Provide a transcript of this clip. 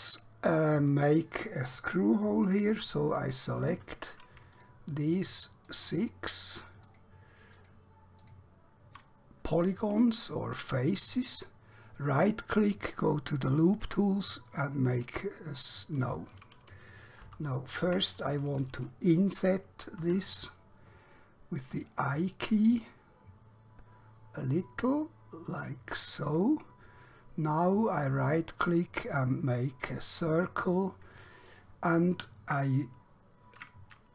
make a screw hole here, so I select these 6 polygons or faces, right click, go to the loop tools and make a no. Now first I want to inset this with the I key a little like so. Now I right click and make a circle, and I